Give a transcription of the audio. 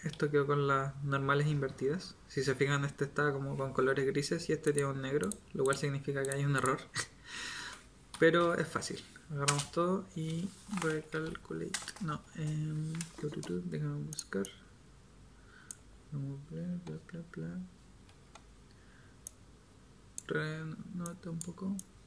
Esto quedó con las normales invertidas. Si se fijan, este está como con colores grises y este tiene un negro, lo cual significa que hay un error. Pero es fácil. Agarramos todo y recalculate. No, déjame buscar. No, tampoco.